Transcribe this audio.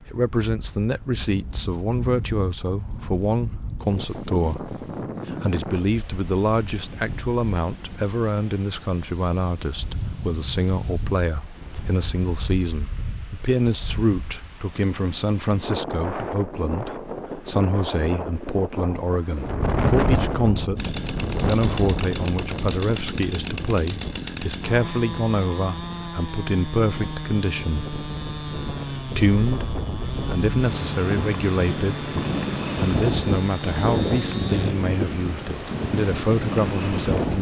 It represents the net receipts of one virtuoso for one concert tour, and is believed to be the largest actual amount ever earned in this country by an artist, whether singer or player, in a single season. The pianist's route took him from San Francisco to Oakland, San Jose and Portland, Oregon. For each concert, the pianoforte on which Paderewski is to play is carefully gone over and put in perfect condition, tuned and if necessary regulated, and this no matter how recently he may have used it. He did a photograph of himself